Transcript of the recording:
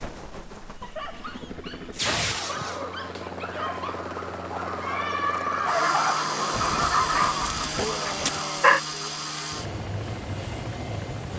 (no speech)